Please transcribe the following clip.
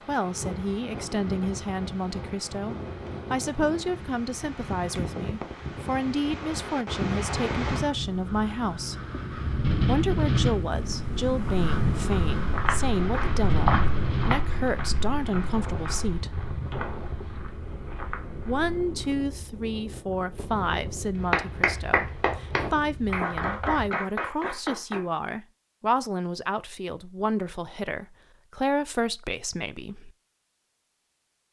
"Well," said he, extending his hand to Monte Cristo, "I suppose you have come to sympathize with me, for indeed misfortune has taken possession of my house. Wonder where Jill was. Jill Bane, Fane, Sane, what the devil? Neck hurts, darned uncomfortable seat." 1, 2, 3, 4, 5, said Monte Cristo. 5 million. Why, what a Crossus you are! Rosalind was outfield, wonderful hitter. Clara first base, maybe.